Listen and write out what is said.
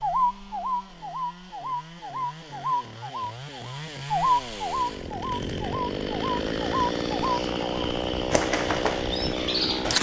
(no speech)